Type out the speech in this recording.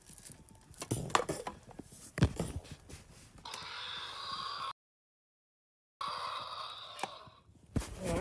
(no speech)